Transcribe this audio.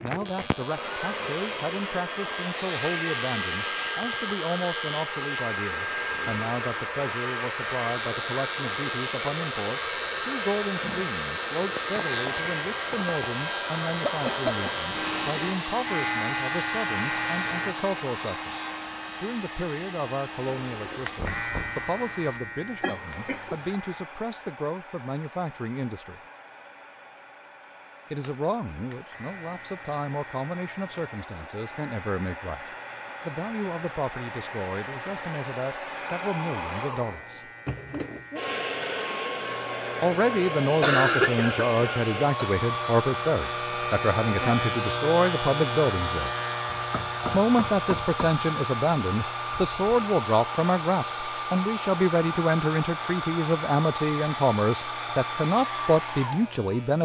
Now that the wrecked castles had in practice been so wholly abandoned as to be almost an obsolete idea, and now that the treasure was supplied by the collection of duties upon imports, 2 golden streams flowed steadily to enrich the northern and manufacturing regions by the impoverishment of the southern and agricultural sectors. During the period of our colonial existence, the policy of the British government had been to suppress the growth of manufacturing industry. It is a wrong which no lapse of time or combination of circumstances can ever make right. The value of the property destroyed is estimated at several millions of dollars. Already the northern officer in charge had evacuated Harper's Ferry, after having attempted to destroy the public buildings there. The moment that this pretension is abandoned, the sword will drop from our grasp, and we shall be ready to enter into treaties of amity and commerce that cannot but be mutually beneficial.